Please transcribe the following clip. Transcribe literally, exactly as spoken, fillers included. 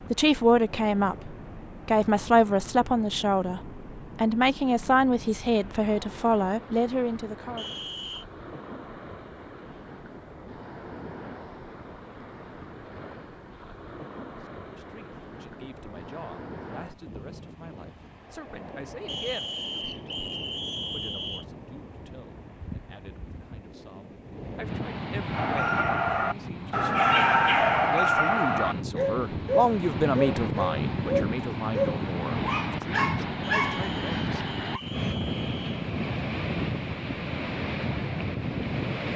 The chief warder came up, gave Maslova a slap on the shoulder, and making a sign with his head for her to follow, led her into the corridor. The shriek she gave to my jaw lasted the rest of my life. "Serpent, I say it again!" repeated Dmitri, but in a more subdued tone, and added with a kind of sob, "I've tried every way, crazy, just crazy. And as for you, John Silver, long you've been a mate of mine, but you're mate of mine no more. You've changed, and I've tried well to see you."